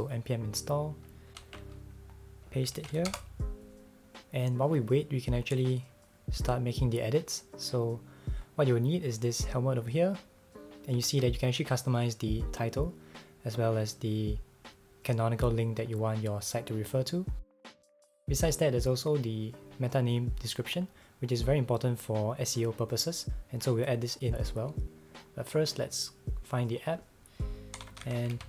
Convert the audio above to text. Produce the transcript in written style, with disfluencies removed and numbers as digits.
So npm install, paste it here, and while we wait, we can actually start making the edits. So what you'll need is this helmet over here, and you see that you can actually customize the title as well as the canonical link that you want your site to refer to. Besides that, there's also the meta name description, which is very important for SEO purposes, and so we'll add this in as well. But first, let's find the app, and